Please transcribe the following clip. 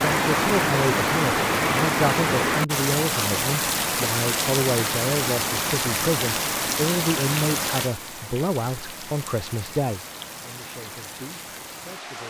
This will carry the house, and gathered up under the old housing, while Holloway Jail was the city prison. All the inmates had a blowout on Christmas Day, in the shape of beef, vegetables,